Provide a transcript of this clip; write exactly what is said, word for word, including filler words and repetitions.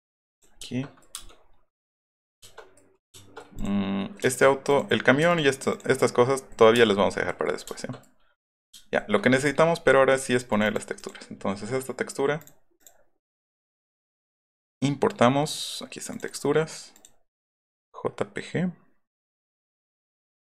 Aquí. Este auto, el camión y esto, estas cosas todavía las vamos a dejar para después, ¿eh? Ya, lo que necesitamos pero ahora sí es poner las texturas. Entonces esta textura importamos, aquí están texturas, J P G.